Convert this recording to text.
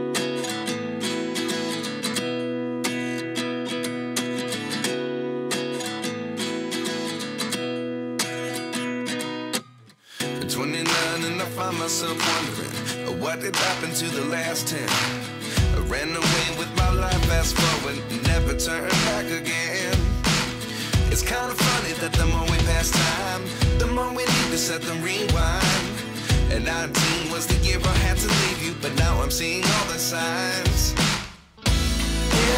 At 29 and I find myself wondering, what did happen to the last 10? I ran away with my life, fast forward, never turn back again. It's kind of funny that the more we pass time, the more we need to set the rewind. And 19 was the year I had to leave you, but now I'm seeing all the signs.